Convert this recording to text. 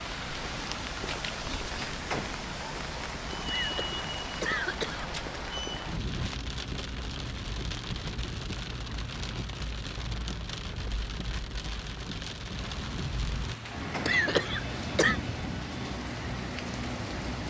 (no speech)